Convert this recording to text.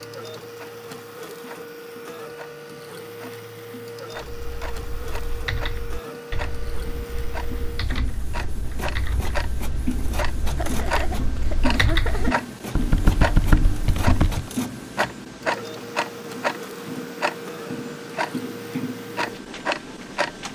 (no speech)